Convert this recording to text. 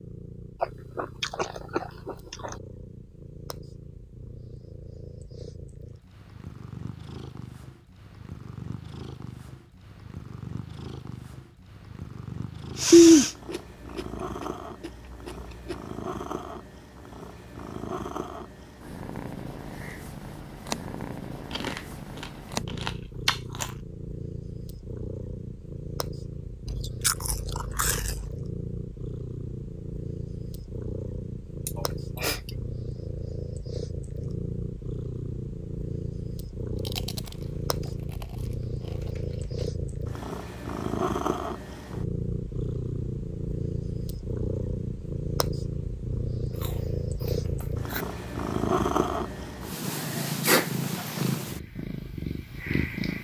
(no speech)